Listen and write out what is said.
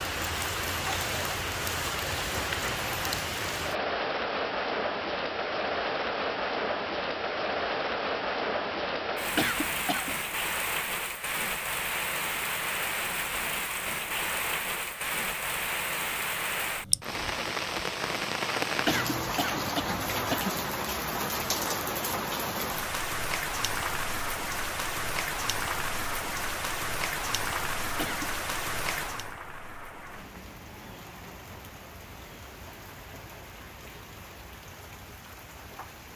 (no speech)